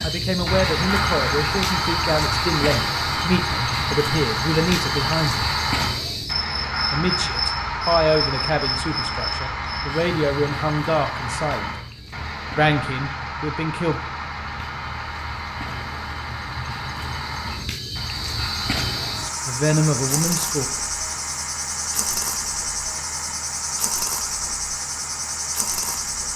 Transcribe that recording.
I became aware that in the corridor, 40 feet down its dim length, Mika had appeared with Anita behind him. Amidship, high over the cabin superstructure, the radio room hung dark and silent. Rankin, who had been killed... The venom of a woman's scorpion.